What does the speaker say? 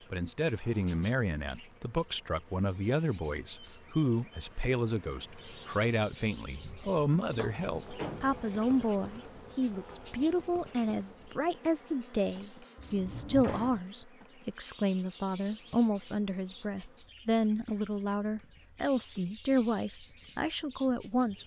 But instead of hitting the marionette, the book struck one of the other boys, who, as pale as a ghost, cried out faintly, "Oh, Mother, help!" Papa's own boy. He looks beautiful and as bright as the day. "He is still ours," exclaimed the father, almost under his breath. Then, a little louder, "Elsie, dear wife, I shall go at once